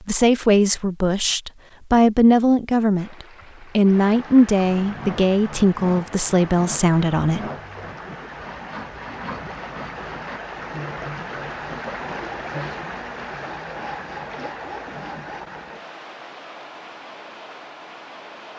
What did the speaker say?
The safe ways were bushed by a benevolent government, and night and day the gay tinkle of the sleigh bells sounded on it.